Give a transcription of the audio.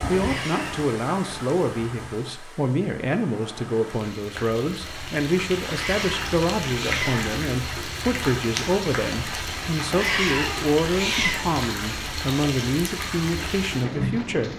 We ought not to allow slower vehicles or mere animals to go upon those roads, and we should establish garages upon them and footbridges over them, and so create order and harmony among the means of communication of the future.